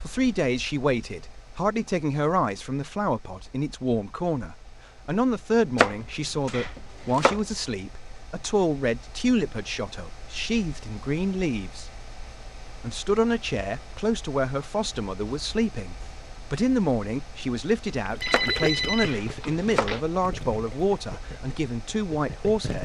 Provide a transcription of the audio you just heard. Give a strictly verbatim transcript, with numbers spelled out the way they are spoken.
For three days she waited, hardly taking her eyes from the flower pot in its warm corner, and on the third morning she saw that, while she was asleep, a tall red tulip had shot up, sheathed in green leaves, and stood on a chair close to where her foster mother was sleeping. But in the morning she was lifted out and placed on a leaf in the middle of a large bowl of water and given two white horsehair